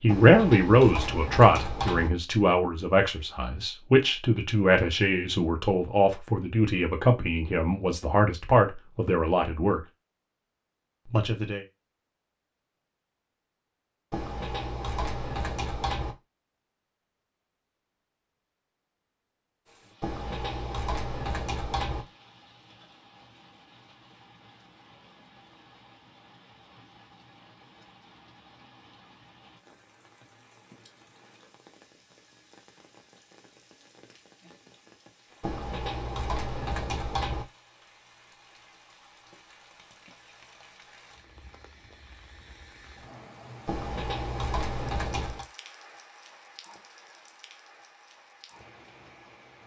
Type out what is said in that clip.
He rarely rose to a trot during his 2 hours of exercise, which, to the 2 attachés who were told off for the duty of accompanying him, was the hardest part of their allotted work. Much of the day